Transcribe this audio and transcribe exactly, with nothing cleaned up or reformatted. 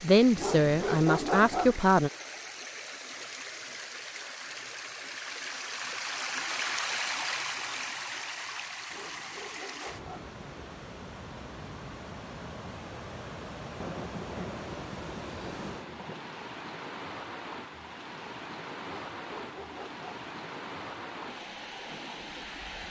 Then, sir, I must ask your pardon.